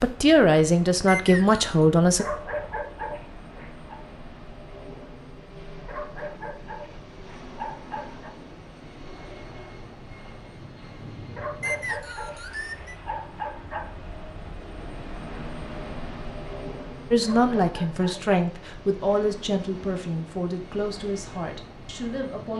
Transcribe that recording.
But theorizing does not give much hold on us. There is none like him for strength, with all his gentle perfume folded close to his heart. To live upon